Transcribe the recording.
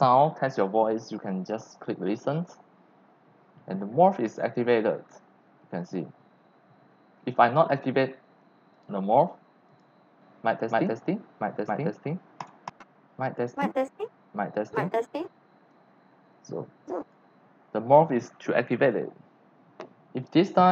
sound, test your voice, you can just click listen, and the morph is activated. You can see. If I not activate the morph, mic testing, so the morph is to activate it. If this time